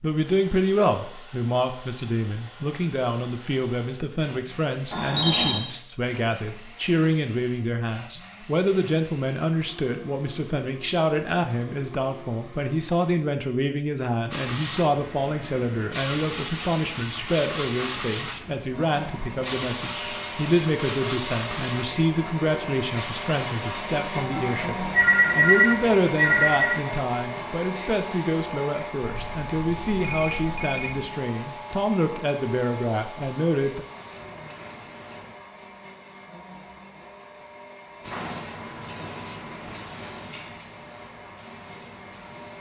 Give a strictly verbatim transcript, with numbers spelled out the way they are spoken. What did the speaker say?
But we're doing pretty well, remarked Mister Damon, looking down on the field where Mister Fenwick's friends and machinists were gathered, cheering and waving their hands. Whether the gentleman understood what Mister Fenwick shouted at him is doubtful, but he saw the inventor waving his hand, and he saw the falling cylinder, and a look of astonishment spread over his face as he ran to pick up the message. He did make a good descent, and received the congratulations of his friends as he stepped from the airship. And we'll do better than that in time, but it's best we go slow at first, until we see how she's standing the strain. Tom looked at the barograph and noted